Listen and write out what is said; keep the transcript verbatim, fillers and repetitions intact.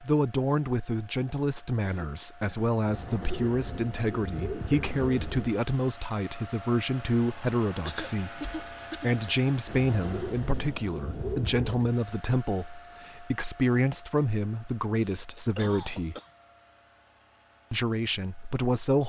Though adorned with the gentlest manners, as well as the purest integrity, he carried to the utmost height his aversion to heterodoxy. And James Bainham, in particular, a gentleman of the Temple, experienced from him the greatest severity. Duration, but was so